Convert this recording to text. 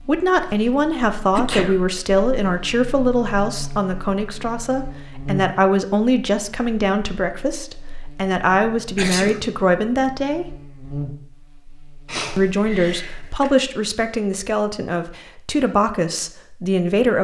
Would not anyone have thought that we were still in our cheerful little house on the Königstrasse, and that I was only just coming down to breakfast, and that I was to be married to Gräuben that day? Rejoinders published respecting the skeleton of Teutobochus, the invader of